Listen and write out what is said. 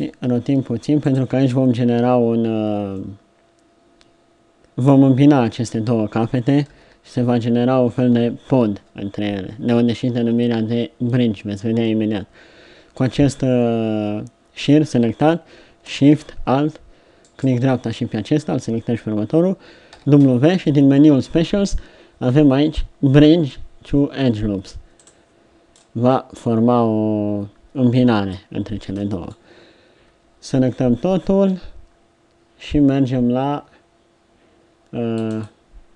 Rotim puțin, pentru că aici vom genera vom împina aceste două capete și se va genera un fel de pod între ele, de unde și denumirea de bridge, veți vedea imediat. Cu acest șir selectat, Shift, Alt, click dreapta și pe acesta, îl selectăm și pe următorul, W și din meniul Specials avem aici Bridge to Edge Loops. Va forma o împinare între cele două. Selectăm totul și mergem la